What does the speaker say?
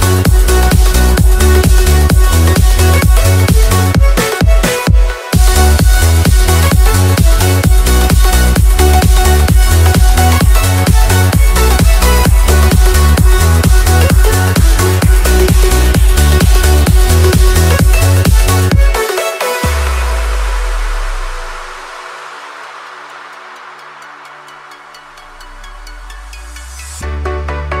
(no speech)